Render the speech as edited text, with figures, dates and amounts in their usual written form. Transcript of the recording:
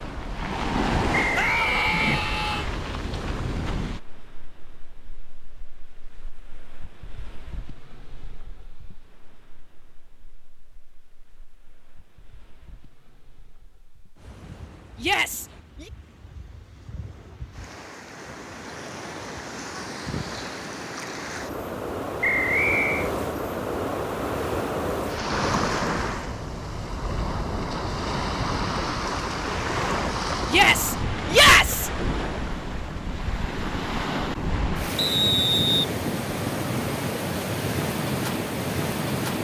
Yes! Yes! Yes!